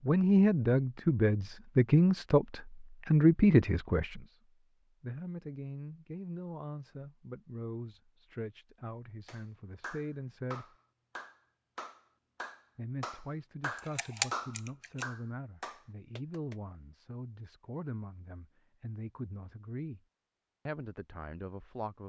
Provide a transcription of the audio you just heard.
When he had dug 2 beds, the King stopped and repeated his questions. The hermit again gave no answer, but rose, stretched out his hand for the spade, and said, "They met twice to discuss it, but could not settle the matter. The Evil One sowed discord among them, and they could not agree." It happened at the time to have a flock of